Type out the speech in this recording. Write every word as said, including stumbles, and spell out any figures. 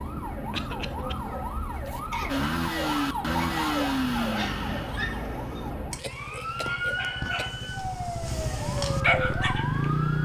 (no speech)